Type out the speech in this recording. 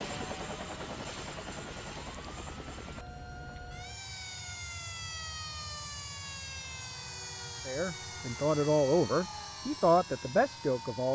There and thought it all over, he thought that the best joke of all